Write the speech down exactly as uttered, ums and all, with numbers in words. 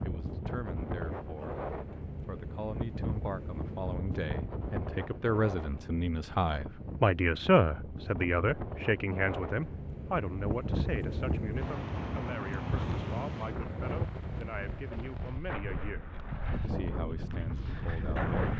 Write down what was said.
It was determined, therefore, for the colony to embark on the following day, and take up their residence in Nina's Hive. "My dear sir," said the other, shaking hands with him, "I don't know what to say to such munificence. A merrier Christmas, Bob, my good fellow, than I have given you for many a year." "See how he stands the cold out there,"